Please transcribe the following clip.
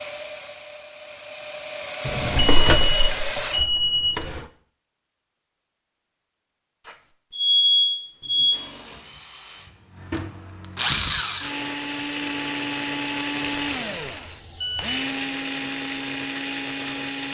(no speech)